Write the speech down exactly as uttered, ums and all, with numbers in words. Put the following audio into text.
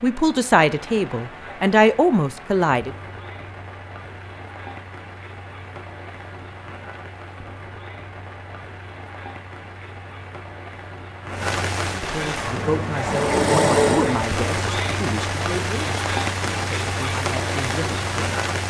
We pulled aside a table, and I almost collided. I broke myself for one of my guests who wished to play bridge.